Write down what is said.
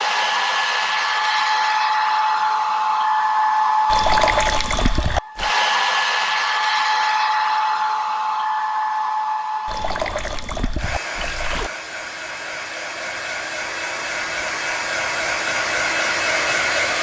(no speech)